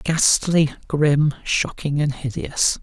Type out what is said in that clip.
ghastly, grim, shocking and hideous.